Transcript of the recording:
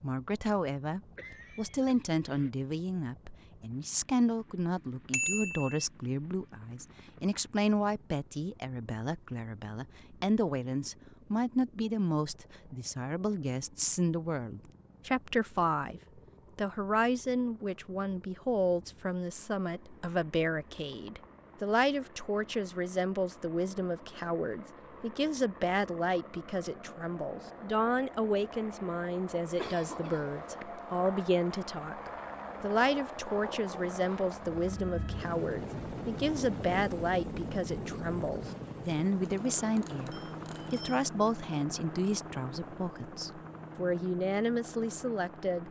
Margaret, however, was still intent on divvying up, and Mrs. Kendall could not look into her daughter's clear blue eyes and explain why Patty, Arabella, Clarabella, and the Whalens might not be the most desirable guests in the world. Chapter 5. The Horizon Which One Beholds from the Summit of a Barricade. The light of torches resembles the wisdom of cowards. It gives a bad light because it trembles. Dawn awakens minds as it does the birds. All begin to talk. The light of torches resembles the wisdom of cowards. It gives a bad light because it trembles. Then, with a resigned air, he thrust both hands into his trouser pockets. We're unanimously selected